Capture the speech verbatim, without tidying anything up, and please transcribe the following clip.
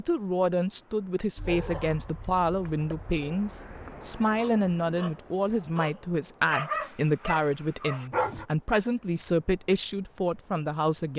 Little Rawdon stood with his face against the parlor window panes, smiling and nodding with all his might to his aunt in the carriage within, and presently Sir Pitt issued forth from the house again.